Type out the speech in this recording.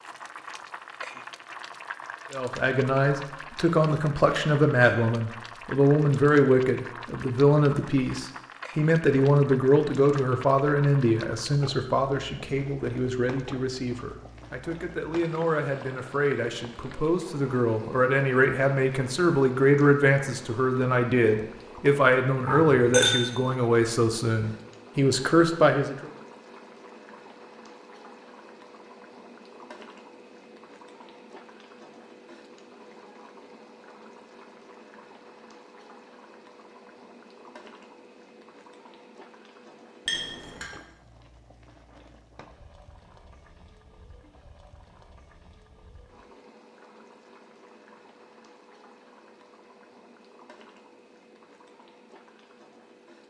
Elf agonized, took on the complexion of a madwoman, of a woman very wicked, of the villain of the piece. He meant that he wanted the girl to go to her father in India as soon as her father should cable that he was ready to receive her. I took it that Leonora had been afraid I should propose to the girl, or at any rate have made considerably greater advances to her than I did, if I had known earlier that she was going away so soon. He was cursed by his...